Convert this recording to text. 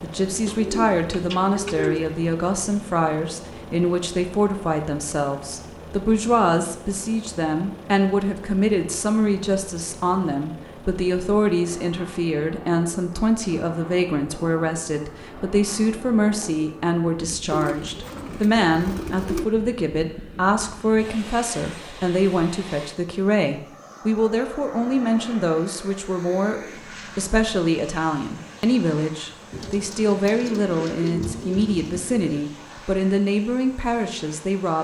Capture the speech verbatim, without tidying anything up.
The gypsies retired to the monastery of the Augustin friars, in which they fortified themselves. The bourgeois besieged them and would have committed summary justice on them, but the authorities interfered, and some twenty of the vagrants were arrested, but they sued for mercy and were discharged. The man, at the foot of the gibbet, asked for a confessor, and they went to fetch the curé. We will therefore only mention those which were more especially Italian. Any village, they steal very little in its immediate vicinity, but in the neighboring parishes they rob